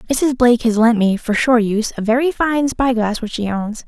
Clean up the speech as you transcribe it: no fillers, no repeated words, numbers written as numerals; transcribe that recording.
Mrs. Blake has lent me, for shore use, a very fine spyglass which she owns.